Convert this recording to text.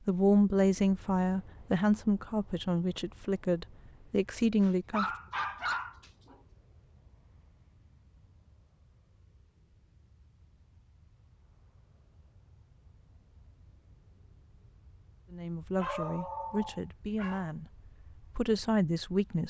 the warm blazing fire, the handsome carpet on which it flickered, the exceedingly comfortable the name of luxury. Richard, be a man. Put aside this weakness